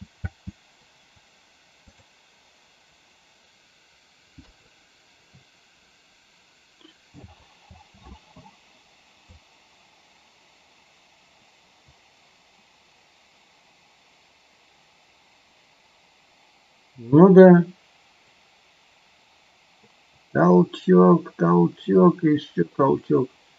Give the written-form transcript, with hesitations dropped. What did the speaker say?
Ну да. Толчок, еще толчок.